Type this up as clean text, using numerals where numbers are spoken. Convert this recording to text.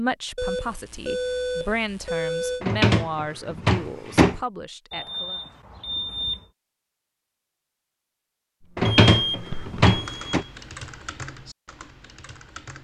Much pomposity. Brand terms, Memoirs of Duels, published at Cologne.